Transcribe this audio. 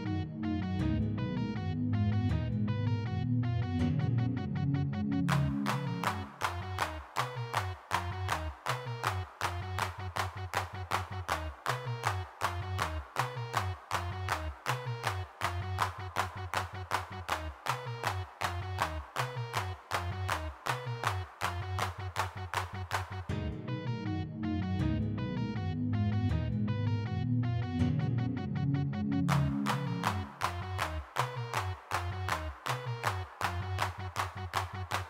(no speech)